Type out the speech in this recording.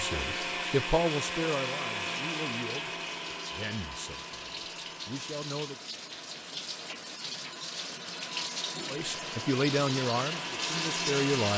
If Paul will spare our lives, we will yield. Then, said God, we shall know the place. If you lay down your arms, the king will spare your lives.